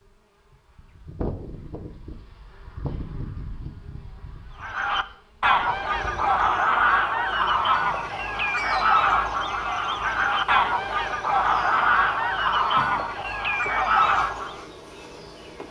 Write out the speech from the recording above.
(no speech)